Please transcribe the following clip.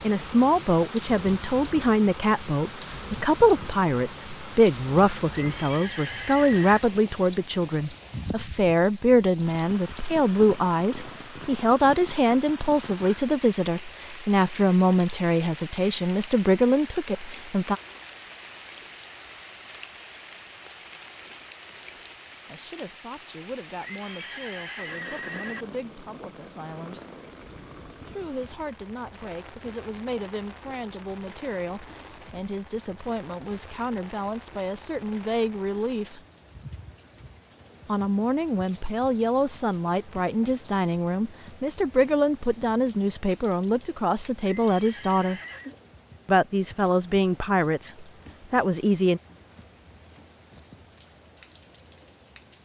In a small boat which had been towed behind the catboat, a couple of pirates, big, rough-looking fellows, were sculling rapidly toward the children. A fair, bearded man with pale blue eyes, he held out his hand impulsively to the visitor, and after a momentary hesitation Mr. Briggerland took it and found... I should have thought you would have got more material for your book in one of the big public asylums. True, his heart did not break, because it was made of infrangible material, and his disappointment was counterbalanced by a certain vague relief. On a morning when pale yellow sunlight brightened his dining room, Mr. Briggerland put down his newspaper and looked across the table at his daughter. About these fellows being pirates, that was easy enough.